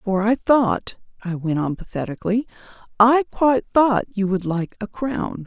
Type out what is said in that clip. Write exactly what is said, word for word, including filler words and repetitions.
For I thought, I went on pathetically, I quite thought you would like a crown.